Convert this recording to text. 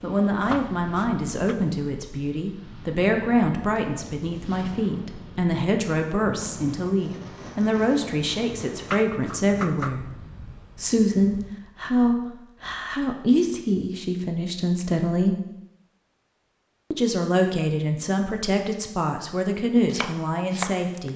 But when the eye of my mind is opened to its beauty, the bare ground brightens beneath my feet, and the hedgerow bursts into leaf, and the rose tree shakes its fragrance everywhere." "Susan, how is he?" she finished unsteadily. "Villages are located in some protected spots where the canoes can lie in safety.